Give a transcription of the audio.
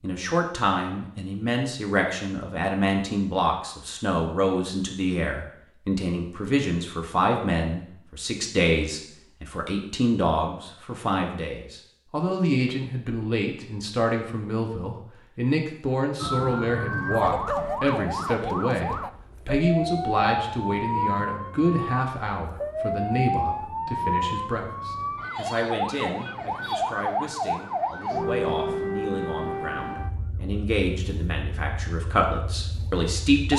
In a short time, an immense erection of adamantine blocks of snow rose into the air, containing provisions for 5 men for 6 days and for 18 dogs for 5 days. Although the agent had been late in starting from Millville, and Nick Thorne-Sorrel-Mare had walked every step of the way, Peggy was obliged to wait in the yard a good half-hour for the nabob to finish his breakfast. As I went in, I could descry Wisting a little way off, kneeling on the ground, and engaged in the manufacture of cutlets. Really steep